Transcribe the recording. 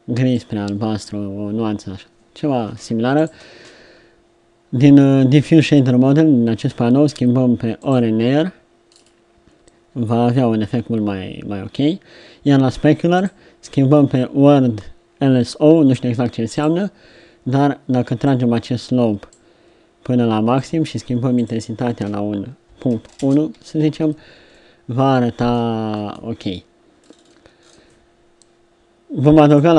Grispre albastro, nuanța ceva similară. Din Diffuse Shader Model, din acest panou, schimbăm pe Oren-Air. Va avea un efect mult mai ok. Iar la Specular, schimbăm pe Word LSO, nu știu exact ce înseamnă, dar dacă tragem acest slope până la maxim și schimbăm intensitatea la un punct 1, să zicem, va arăta ok. Vom adăuga